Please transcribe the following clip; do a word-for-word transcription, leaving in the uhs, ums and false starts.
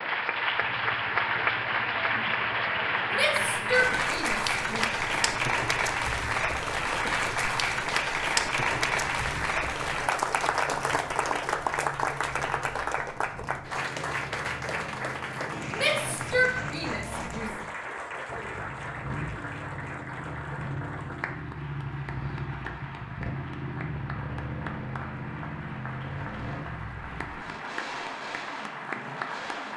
(no speech)